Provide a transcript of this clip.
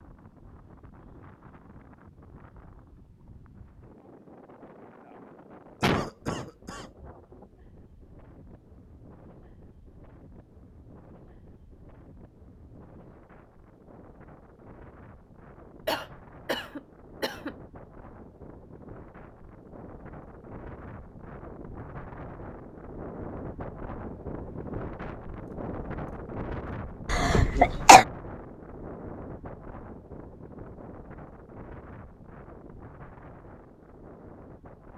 (no speech)